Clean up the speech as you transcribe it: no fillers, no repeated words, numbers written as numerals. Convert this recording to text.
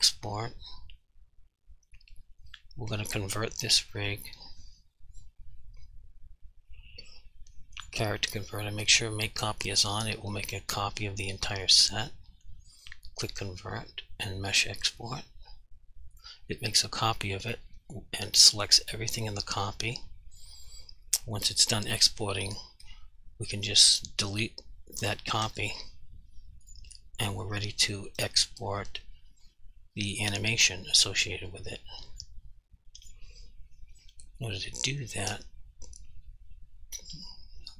export. We're going to convert this rig. Character converter, make sure make copy is on. It will make a copy of the entire set. Click convert and mesh export. It makes a copy of it and selects everything in the copy. Once it's done exporting, we can just delete that copy and we're ready to export the animation associated with it. In order to do that,